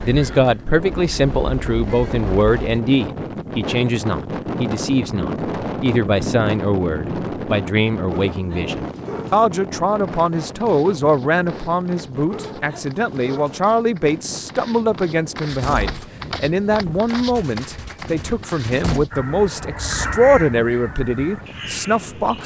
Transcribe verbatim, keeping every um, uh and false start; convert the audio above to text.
Then is God perfectly simple and true both in word and deed. He changes not, he deceives not, either by sign or word, by dream or waking vision. Alger trod upon his toes or ran upon his boot accidentally while Charley Bates stumbled up against him behind, and in that one moment they took from him with the most extraordinary rapidity snuff-box